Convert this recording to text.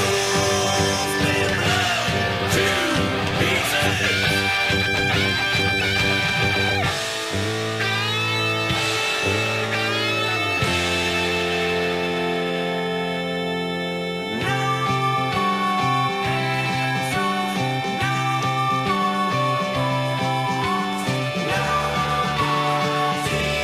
(no speech)